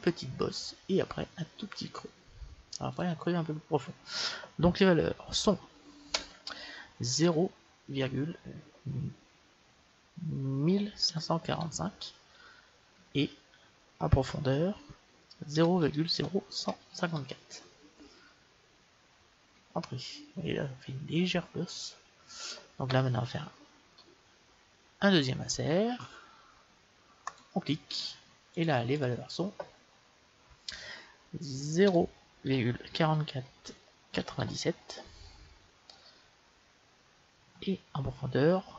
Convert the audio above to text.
petite bosse et après un tout petit creux. Après un creux un peu plus profond. Donc les valeurs sont 0,1545 et à profondeur 0,0154. Après, et là on fait une légère bosse. Donc là maintenant on va faire un deuxième insert. On clique et là les valeurs sont 0,4497 et en profondeur